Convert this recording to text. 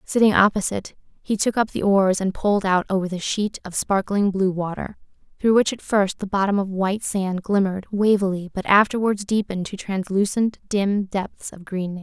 Sitting opposite, he took up the oars and pulled out over the sheet of sparkling blue water, through which at first the bottom of white sand glimmered wavily but afterwards deepened to translucent, dim depths of greenness.